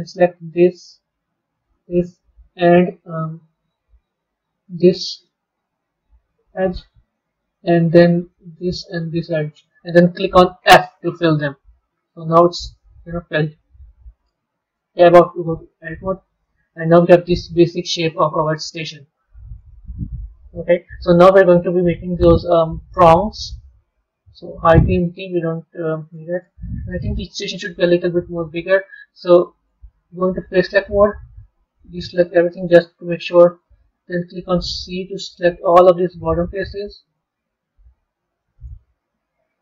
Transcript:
select this and this edge, and then this and this edge, and then click on F to fill them. So now it's filled. Okay, about to go to edit mode, and now we have this basic shape of our station. Okay, so now we're going to be making those prongs. So RTMT we don't need it. I think each station should be a little bit more bigger. So going to pre-select mode, you select everything just to make sure. Then click on C to select all of these bottom faces.